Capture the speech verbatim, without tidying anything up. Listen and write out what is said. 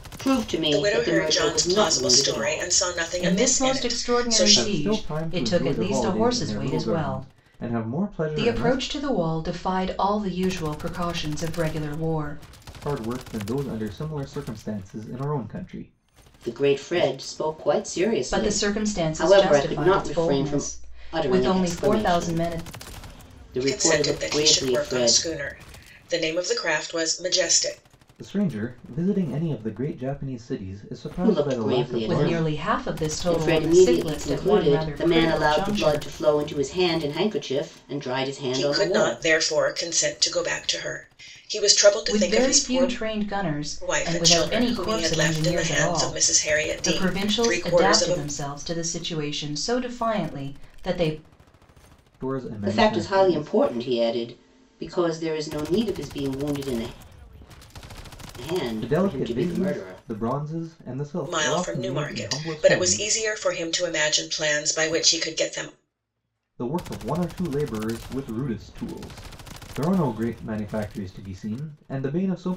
proved to me the widow heard John's plausible story and saw nothing amiss in it. In this most extraordinary siege, it took at least a horse's weight as well. And have more pleasure the approach to the wall defied all the usual precautions of regular war. Hard work than those under similar circumstances in our own country. The great Fred spoke quite seriously. But the circumstances However, justified I could not its refrain boldness. From uttering With only four thousand men. The he consented that he should work on a schooner. The name of the craft was Majestic. The stranger, visiting any of the great Japanese cities, is surprised by the lack of blood. With nearly half of this total on the sick list at one rather the man allowed the blood to flow into his hand and handkerchief and dried his hand on the wall. He could not, therefore, consent to go back to her. He was troubled to think of his poor trained gunners, wife and, and children any whom he had left in the hands of Missus Harriet Dean. The provincials adapted themselves to the situation so defiantly that they... The fact is highly important, he added, because there is no need of his being wounded in the hand for him to be the murderer. The bronzes and the silk. Mile from Newmarket, but it was easier for him to imagine plans by which he could get them. The work of one or two laborers with rudest tools. There are no great manufactories to be seen, and the bane of so